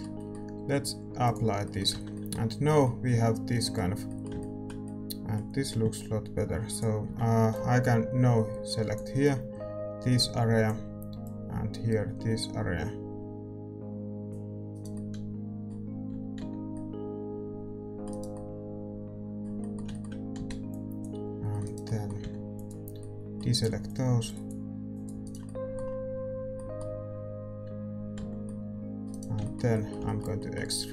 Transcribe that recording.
Let's apply this. And now we have this kind of, and this looks a lot better. So I can now select here this area and here this area. And then deselect those. And then I'm going to extrude.